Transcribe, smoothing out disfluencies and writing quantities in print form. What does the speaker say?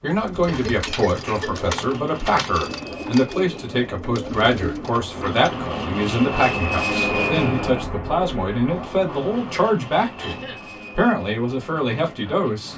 You're not going to be a poet or a professor, but a packer, and the place to take a postgraduate course for that calling is in the packing house. Then he touched the plasmoid, and it fed the whole charge back to him. Apparently, it was a fairly hefty dose.